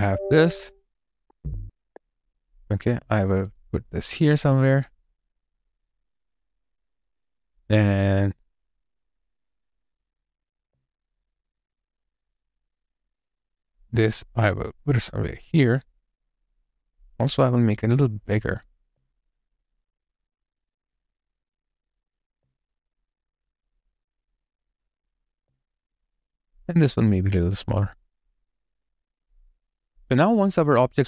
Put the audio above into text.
have this. Okay, I will put this here somewhere. And this I will put it somewhere here. Also, I will make it a little bigger. And this one may be a little smaller. So now once our object